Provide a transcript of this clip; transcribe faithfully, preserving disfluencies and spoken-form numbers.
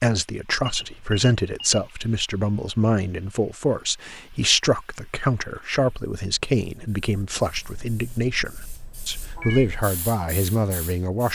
As the atrocity presented itself to Mister Bumble's mind in full force, he struck the counter sharply with his cane and became flushed with indignation. Who lived hard by, his mother being a washer.